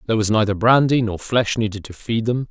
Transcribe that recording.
There was neither brandy nor flesh needed to feed them,